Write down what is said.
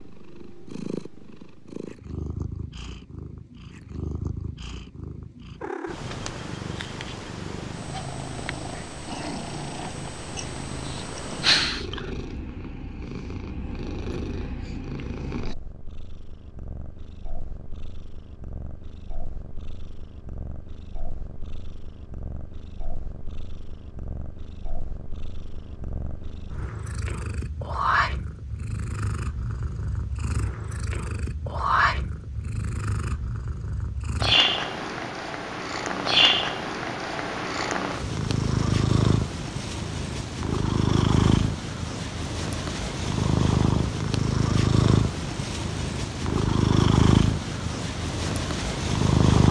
(no speech)